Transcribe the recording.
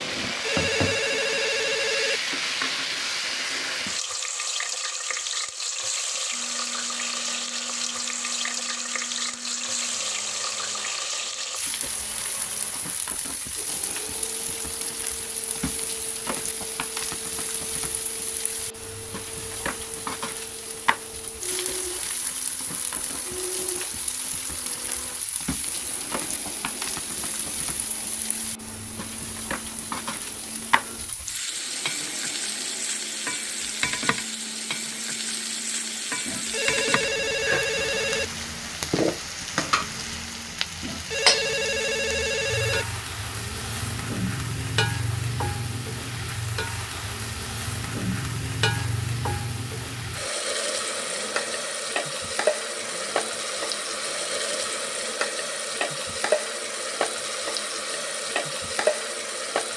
(no speech)